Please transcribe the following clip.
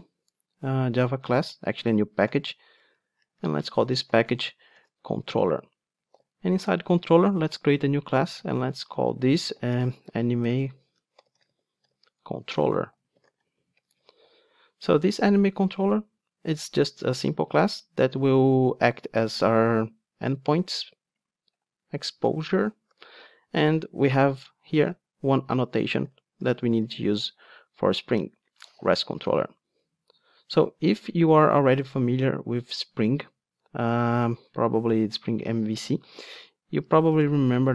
Java class, actually a new package, and let's call this package controller. And inside controller, let's create a new class and let's call this anime controller. So this anime controller, it's just a simple class that will act as our endpoints exposure, and we have here one annotation that we need to use for Spring REST controller. So if you are already familiar with Spring, probably it's Spring MVC, you probably remember